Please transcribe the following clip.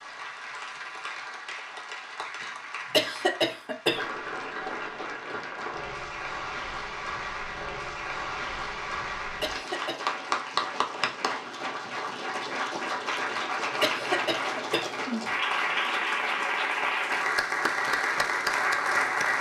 (no speech)